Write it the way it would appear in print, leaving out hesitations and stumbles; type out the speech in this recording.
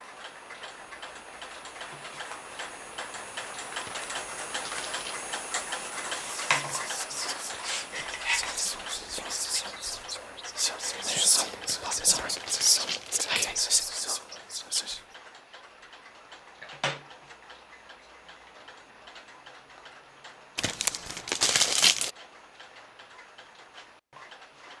(no speech)